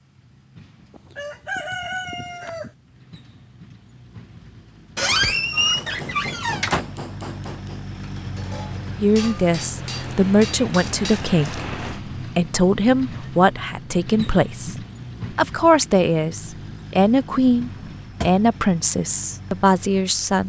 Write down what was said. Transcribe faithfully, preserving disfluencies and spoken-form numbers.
Hearing this, the merchant went to the king and told him what had taken place. "Of course there is, and a queen, and a princess," the vizier's son